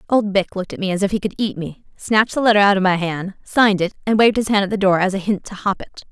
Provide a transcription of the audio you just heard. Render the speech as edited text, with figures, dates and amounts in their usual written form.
Old Bick looked at me as if he could eat me, snatched the letter out of my hand, signed it, and waved his hand at the door as a hint to hop it.